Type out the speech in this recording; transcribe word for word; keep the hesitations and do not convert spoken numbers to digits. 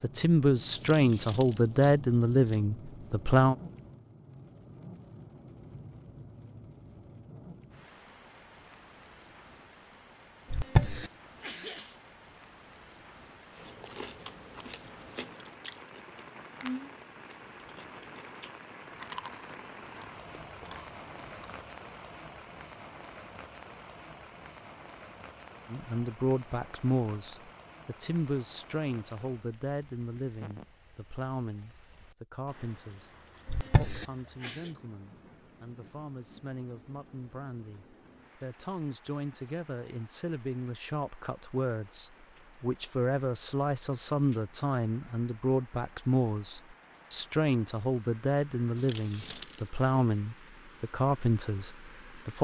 The timbers strain to hold the dead and the living. The plough... and the broad-backed moors. The timbers strain to hold the dead and the living, the ploughmen, the carpenters, the fox-hunting gentlemen, and the farmers smelling of mutton brandy. Their tongues join together in syllabing the sharp-cut words, which forever slice asunder time and the broad-backed moors. Strain to hold the dead and the living, the ploughmen, the carpenters,